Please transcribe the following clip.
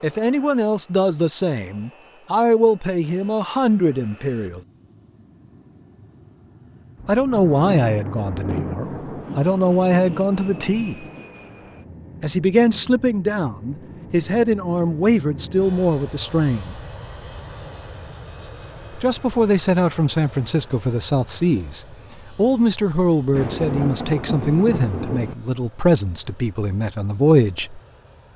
If anyone else does the same, I will pay him 100 imperials. I don't know why I had gone to New York. I don't know why I had gone to the T. As he began slipping down, his head and arm wavered still more with the strain. Just before they set out from San Francisco for the South Seas, old Mr. Hurlbird said he must take something with him to make little presents to people he met on the voyage.